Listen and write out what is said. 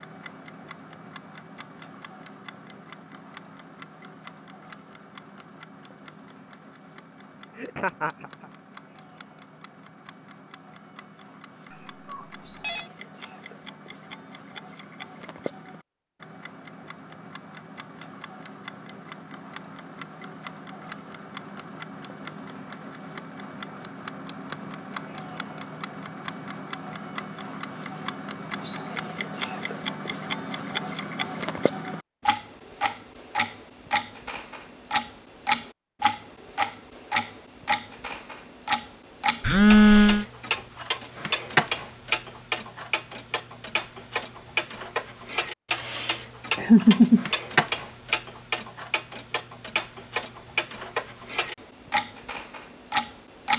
(no speech)